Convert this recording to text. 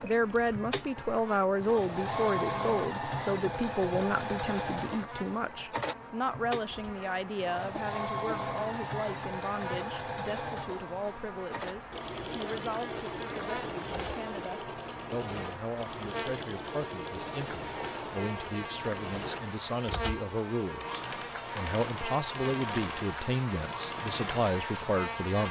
Their bread must be 12 hours old before it is sold, so that people will not be tempted to eat too much. Not relishing the idea of having to work all his life in bondage, destitute of all privileges, he resolved to seek a refuge in Canada. Tell me how often the treasury of Carthage was empty, owing to the extravagance and dishonesty of her rulers, and how impossible it would be to obtain thence the supplies required for the army.